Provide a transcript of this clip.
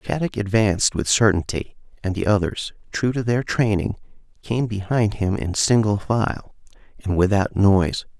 Shattuck advanced with certainty, and the others, true to their training, came behind him in single file, and without noise,